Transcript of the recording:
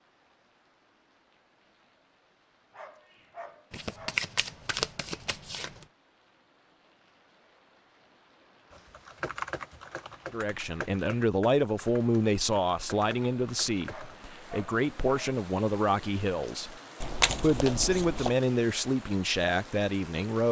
Direction, and under the light of a full moon they saw, sliding into the sea, a great portion of one of the rocky hills. Who had been sitting with the men in their sleeping shack that evening,